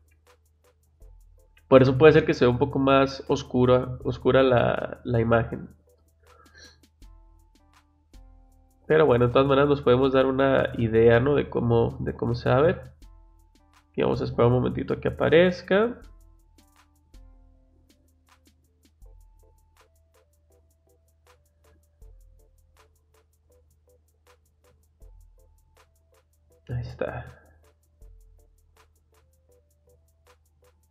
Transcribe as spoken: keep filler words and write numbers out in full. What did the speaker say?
Por eso puede ser que sea un poco más oscura, oscura la, la imagen. Pero bueno, de todas maneras nos podemos dar una idea, ¿no? De cómo, de cómo se va a ver. Y vamos a esperar un momentito a que aparezca. Ahí está.